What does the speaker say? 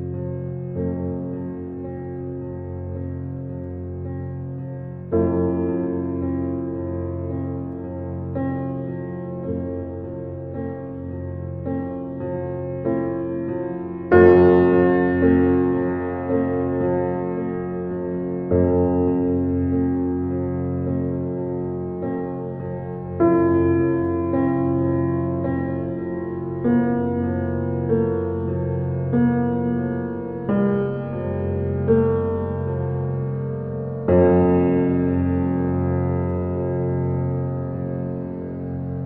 (no speech)